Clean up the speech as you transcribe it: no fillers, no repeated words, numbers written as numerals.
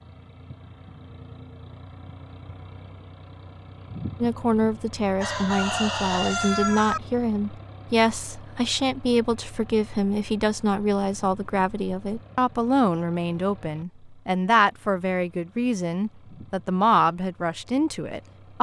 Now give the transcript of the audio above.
In a corner of the terrace behind some flowers and did not hear him. Yes, I shan't be able to forgive him if he does not realize all the gravity of it. The shop alone remained open, and that for a very good reason, that the mob had rushed into it.